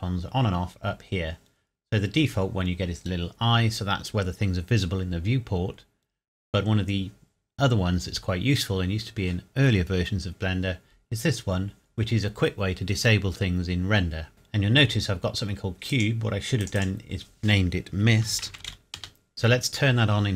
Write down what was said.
icons on and off up here. So the default one you get is the little eye, so that's whether things are visible in the viewport. But one of the other ones that's quite useful and used to be in earlier versions of Blender is this one, which is a quick way to disable things in render. And you'll notice I've got something called Cube. What I should have done is named it Mist. So let's turn that on in